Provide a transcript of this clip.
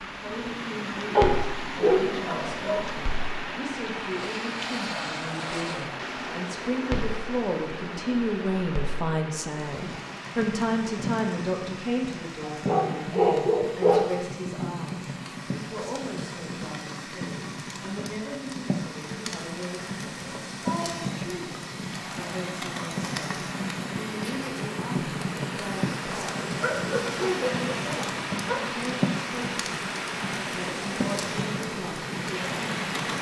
And sprinkled the floor with continual rain of fine sand. From time to time the doctor came to the door and to rest his eyes. They were almost so dark and still, and whenever he was asleep, he had a word to say, "Oh, shoot!" I heard someone say, and immediately after, the